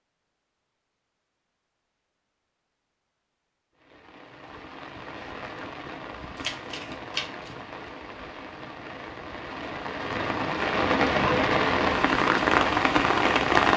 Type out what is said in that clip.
(no speech)